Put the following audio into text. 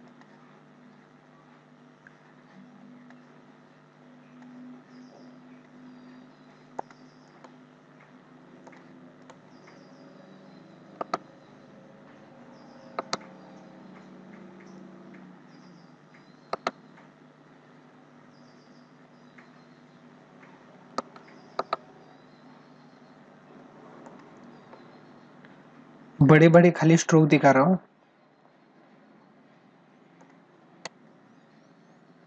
बड़े बड़े खाली स्ट्रोक दिखा रहा हूँ।